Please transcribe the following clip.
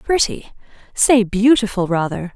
Pretty. Say beautiful, rather.